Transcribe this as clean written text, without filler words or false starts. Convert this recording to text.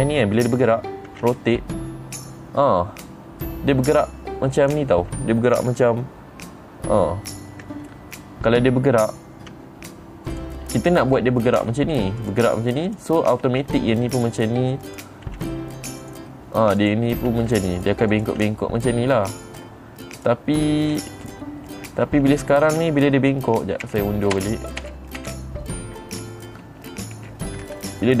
Ni kan, bila dia bergerak, rotate, dia bergerak macam ni tau. Dia bergerak macam kalau dia bergerak, kita nak buat dia bergerak macam ni. Bergerak macam ni, so automatic yang ni pun macam ni. Dia ni pun macam ni. Dia akan bengkok-bengkok macam ni lah. Tapi bila sekarang ni, bila dia bengkok, sekejap saya undur balik. Bila